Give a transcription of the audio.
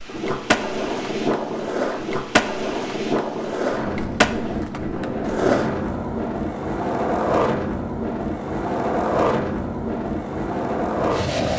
(no speech)